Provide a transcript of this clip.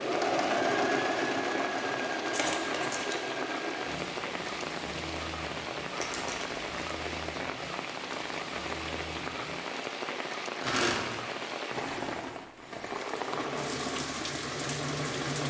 (no speech)